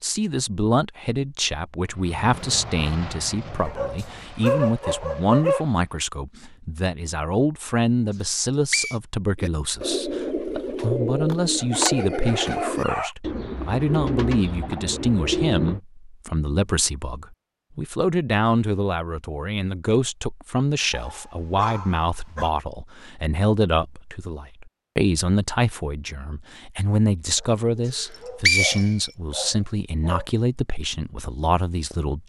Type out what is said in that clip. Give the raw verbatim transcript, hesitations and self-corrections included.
See this blunt-headed chap which we have to stain to see properly, even with this wonderful microscope. That is our old friend, the bacillus of tuberculosis. But unless you see the patient first, I do not believe you could distinguish him from the leprosy bug. We floated down to the laboratory, and the ghost took from the shelf a wide-mouthed bottle and held it up to the light. Praise on the typhoid germ, and when they discover this, physicians will simply inoculate the patient with a lot of these little